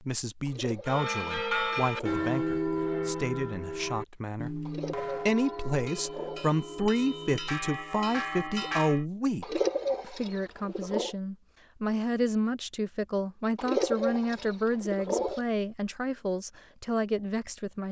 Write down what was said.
Mrs. B.J. Gougerling, wife of the banker, stated in a shocked manner. "Any place from $3.50 to $5.50 a week." Figure composition. My head is much too fickle. My thoughts are running after birds' eggs, play, and trifles, till I get vexed with myself.